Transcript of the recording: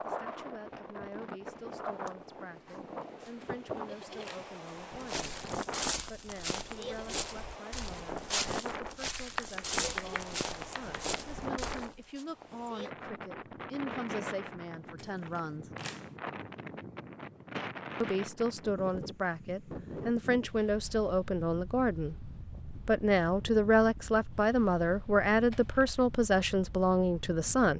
The statuette of Niobe still stood on its bracket, and the French window still opened on the garden. But now, to the relics left by the mother were added the personal possessions belonging to the son. "Miss Middleton, if you look on at cricket, in comes a safe man for 10 runs." Niobe still stood on its bracket, and the French window still opened on the garden. But now, to the relics left by the mother were added the personal possessions belonging to the son.